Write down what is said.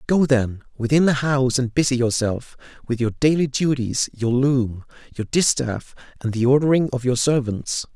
Go then within the house and busy yourself with your daily duties, your loom, your distaff, and the ordering of your servants.